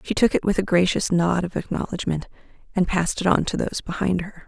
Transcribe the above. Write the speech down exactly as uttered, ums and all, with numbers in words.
She took it with a gracious nod of acknowledgement and passed it on to those behind her.